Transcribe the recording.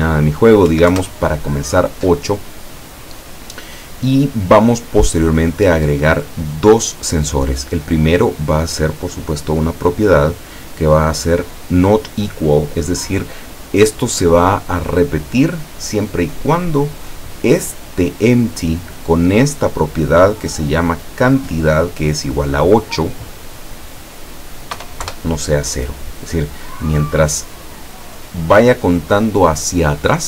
a mi juego, digamos para comenzar 8, y vamos posteriormente a agregar 2 sensores. El primero va a ser por supuesto una propiedad que va a ser not equal, es decir, esto se va a repetir siempre y cuando este empty con esta propiedad que se llama cantidad, que es igual a 8, no sea 0. Es decir, mientras vaya contando hacia atrás,